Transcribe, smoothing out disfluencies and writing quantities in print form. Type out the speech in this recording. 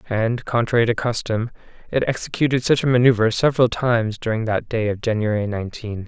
and, contrary to custom, it executed such a maneuver several times during that day of January 19.